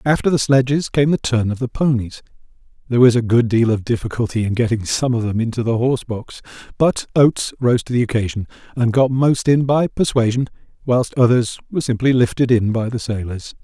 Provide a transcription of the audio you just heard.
After the sledges came the turn of the ponies. There was a good deal of difficulty in getting some of them into the horse-box, but Oates rose to the occasion and got most in by persuasion, whilst others were simply lifted in by the sailors.